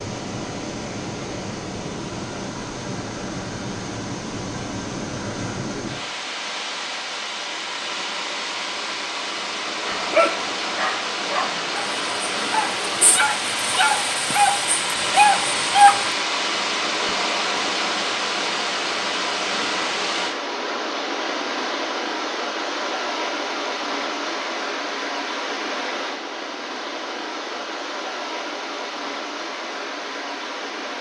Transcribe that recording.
(no speech)